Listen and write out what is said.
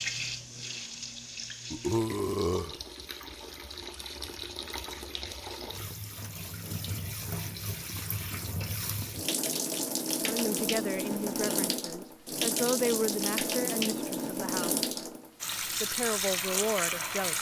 Them together in his reverences, as though they were the master and mistress of the house. The terrible reward of jealousy.